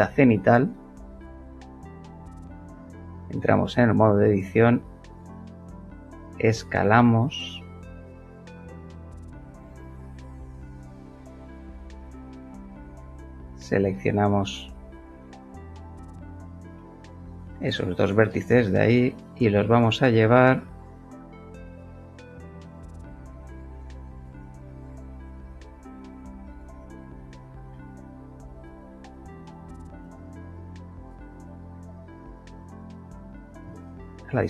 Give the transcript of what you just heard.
cenital. Entramos en el modo de edición, escalamos, seleccionamos esos dos vértices de ahí y los vamos a llevar a la